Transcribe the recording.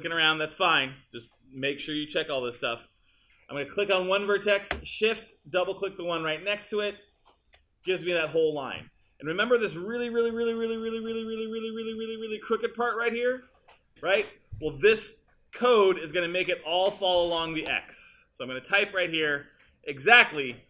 around, that's fine. Just make sure you check all this stuff. I'm going to click on one vertex, shift, double click the one right next to it. Gives me that whole line. And remember this really crooked part right here, right? Well, this code is going to make it all fall along the X. So I'm going to type right here exactly